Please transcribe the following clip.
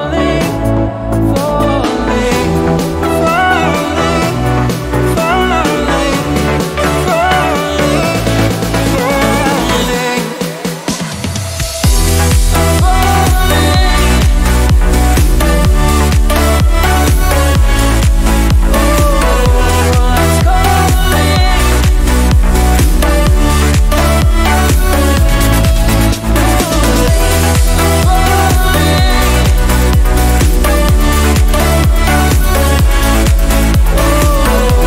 (no speech)